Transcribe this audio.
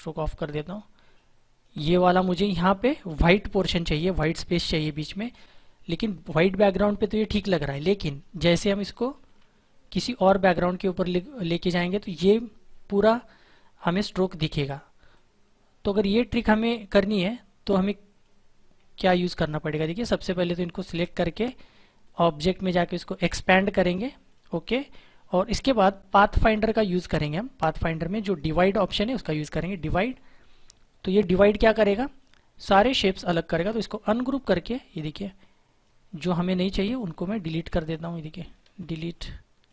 Stroke of कर देता हूँ। ये वाला मुझे यहाँ पे वाइट पोर्शन चाहिए, वाइट स्पेस चाहिए बीच में, लेकिन वाइट बैकग्राउंड पे तो ये ठीक लग रहा है, लेकिन जैसे हम इसको किसी और बैकग्राउंड के ऊपर लेके जाएंगे तो ये पूरा हमें स्ट्रोक दिखेगा। तो अगर ये ट्रिक हमें करनी है तो हमें क्या यूज़ करना पड़ेगा, देखिए सबसे पहले तो इनको सिलेक्ट करके ऑब्जेक्ट में जाके इसको एक्सपैंड करेंगे, ओके, और इसके बाद पाथ फाइंडर का यूज़ करेंगे हम। पाथ फाइंडर में जो डिवाइड ऑप्शन है उसका यूज़ करेंगे, डिवाइड। तो ये डिवाइड क्या करेगा, सारे शेप्स अलग करेगा। तो इसको अनग्रुप करके ये देखिए जो हमें नहीं चाहिए उनको मैं डिलीट कर देता हूँ, ये देखिए डिलीट